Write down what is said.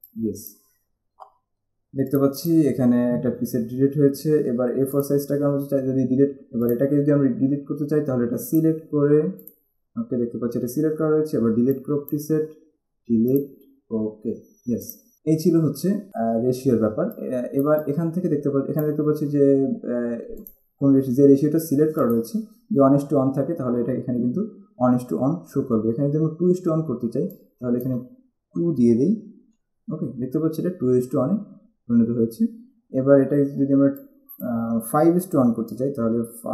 Yes, দেখতে পাচ্ছি এখানে একটা পিসেট ডিলিট হয়েছে। এবার A4 সাইজটাকে আমরা চাই যদি ডিলিট, এবার এটাকে যদি আমরা ডিলিট করতে চাই তাহলে এটা সিলেক্ট করে, ওকে দেখতে পাচ্ছি এটা সিলেক্ট করা রয়েছে। এবার delete crop preset, delete, okay yes. এই ছিল হচ্ছে রেশিওর ব্যাপার। এবার এখানে দেখতে পাচ্ছি যে কোন যে রেশিওটা সিলেক্ট করা রয়েছে যদি 1:1 থাকে তাহলে এটা এখানে কিন্তু 1:1 শো করবে। এখানে যদি আমরা 2:1 করতে চাই তাহলে এখানে 2 দিয়ে দিই, ওকে দেখতে পাচ্ছি এটা 2:1 পরিণত হয়েছে। এবার এটাকে যদি আমরা 5:1 করতে চাই তাহলে